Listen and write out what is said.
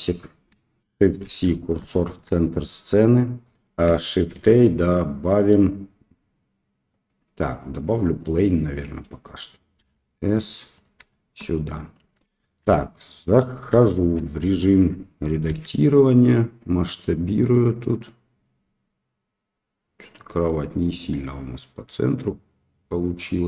Shift-C курсор в центр сцены, а Shift-A добавим. Так, добавлю Plane, наверное, пока что. S сюда. Так, захожу в режим редактирования, масштабирую тут. Что-то кровать не сильно у нас по центру получилась.